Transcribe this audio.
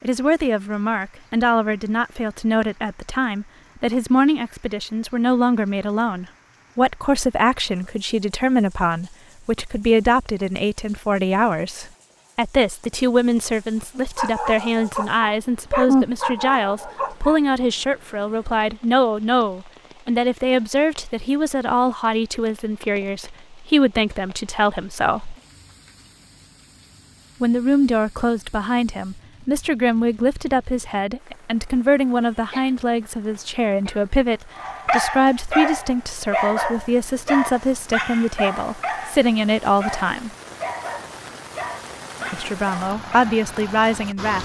It is worthy of remark, and Oliver did not fail to note it at the time, that his morning expeditions were no longer made alone. What course of action could she determine upon, which could be adopted in 48 hours? At this, the 2 women servants lifted up their hands and eyes, and supposed that Mr. Giles, pulling out his shirt frill, replied, "No, no," and that if they observed that he was at all haughty to his inferiors, he would thank them to tell him so. When the room door closed behind him, Mr. Grimwig lifted up his head, and converting one of the hind legs of his chair into a pivot, described 3 distinct circles with the assistance of his stick and the table, sitting in it all the time. Mr. Brownlow, obviously rising in wrath,